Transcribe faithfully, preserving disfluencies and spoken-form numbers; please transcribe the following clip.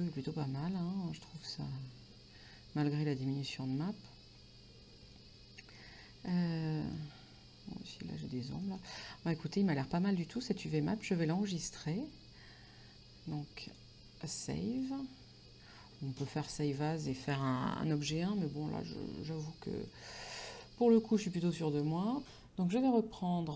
Plutôt pas mal, hein, je trouve ça, malgré la diminution de map. Euh, bon, ici, là, j'ai des ombres. Là. Bon, écoutez, il m'a l'air pas mal du tout, cette U V map. Je vais l'enregistrer. Donc, save. On peut faire save as et faire un, un objet un, mais bon, là, j'avoue que pour le coup, je suis plutôt sûre de moi. Donc, je vais reprendre